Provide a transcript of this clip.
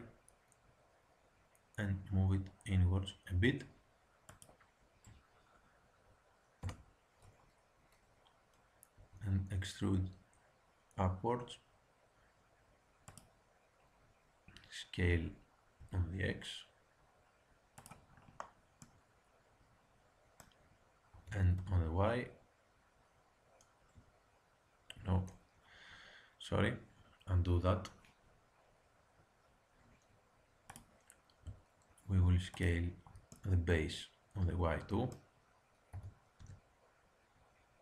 and move it inwards a bit. And extrude upwards. Scale on the X. And on the Y. No, sorry, undo that. We will scale the base on the Y too.